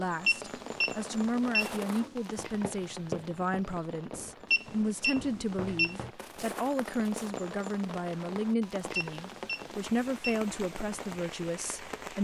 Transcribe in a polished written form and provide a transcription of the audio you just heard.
last, as to murmur at the unequal dispensations of divine providence, and was tempted to believe that all occurrences were governed by a malignant destiny, which never failed to oppress the virtuous,